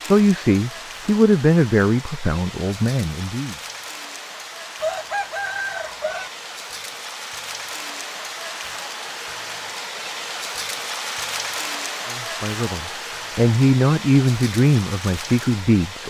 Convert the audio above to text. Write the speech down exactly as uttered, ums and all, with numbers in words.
So you see, he would have been a very profound old man indeed. By little, and he not even to dream of my secret deeds